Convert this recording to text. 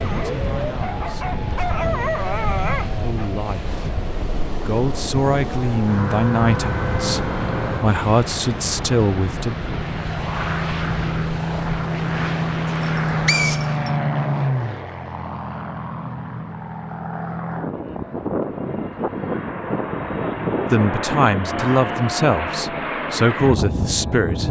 into my eyes. O life, gold saw I gleam in thy night eyes. My heart stood still with them betimes to love themselves, so causeth the spirit